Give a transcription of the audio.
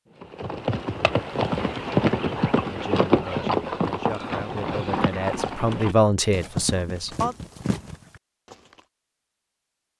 Promptly volunteered for service.